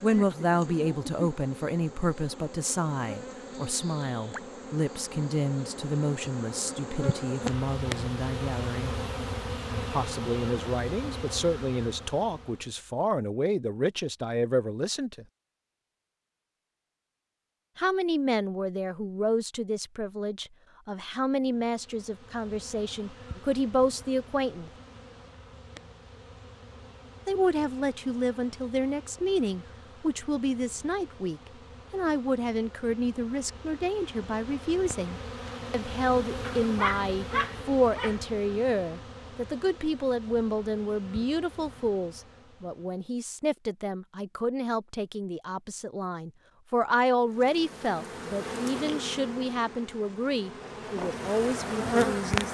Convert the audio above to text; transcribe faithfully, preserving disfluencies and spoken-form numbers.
When wilt thou be able to open for any purpose but to sigh, or smile, lips condemned to the motionless stupidity of the marbles in thy gallery? Possibly in his writings, but certainly in his talk, which is far and away the richest I have ever listened to. How many men were there who rose to this privilege? Of how many masters of conversation could he boast the acquaintance? They would have let you live until their next meeting, which will be this night week, and I would have incurred neither risk nor danger by refusing. I have held in my for intérieur that the good people at Wimbledon were beautiful fools, but when he sniffed at them, I couldn't help taking the opposite line, for I already felt that even should we happen to agree, it would always be for reasons